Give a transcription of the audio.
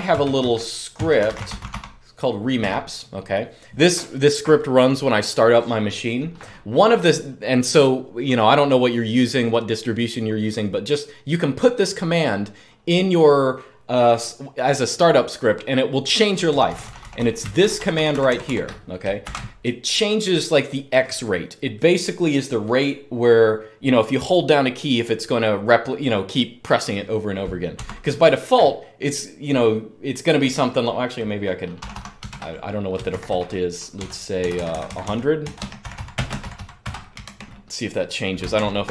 have a little script. It's called Remaps, okay? This script runs when I start up my machine. And so, you know, I don't know what you're using, what distribution you're using, but just, you can put this command in your, as a startup script, and it will change your life. And it's this command right here, okay? It changes like the X rate. It basically is the rate where, you know, if you hold down a key, if it's going to keep pressing it over and over again. Because by default, it's, you know, it's going to be something like, actually, maybe I could, I don't know what the default is. Let's say 100. Let's see if that changes. I don't know if